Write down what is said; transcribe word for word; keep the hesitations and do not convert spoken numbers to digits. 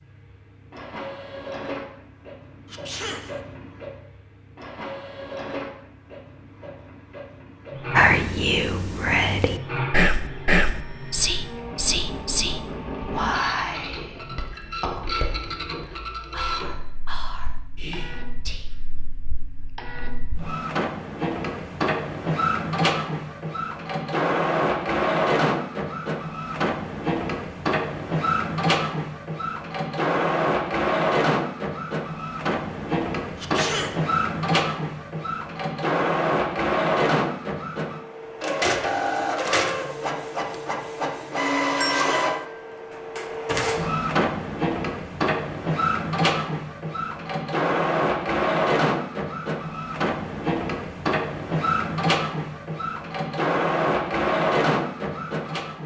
Are you ready? See, see, see, wide open. R E T.